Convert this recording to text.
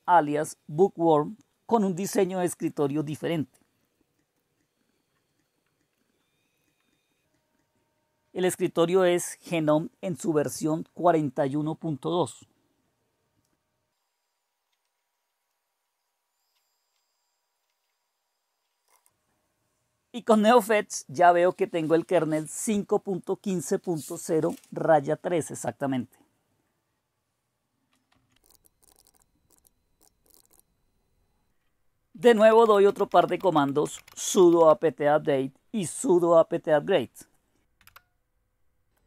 alias Bookworm, con un diseño de escritorio diferente. El escritorio es Genome en su versión 41.2. Y con NeoFetch ya veo que tengo el kernel 5.15.0/3 exactamente. De nuevo doy otro par de comandos sudo apt update y sudo apt upgrade.